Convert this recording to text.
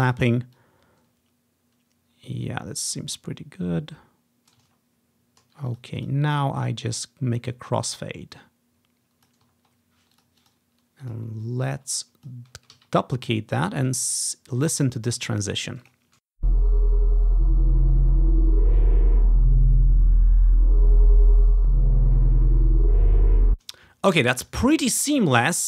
mapping. Yeah, this seems pretty good. Okay, now I just make a crossfade. And let's duplicate that and listen to this transition. Okay, that's pretty seamless.